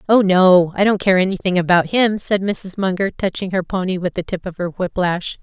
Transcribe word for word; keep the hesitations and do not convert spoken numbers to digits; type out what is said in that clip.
"Oh, no, I don't care anything about him," said Missus Munger, touching her pony with the tip of her whiplash.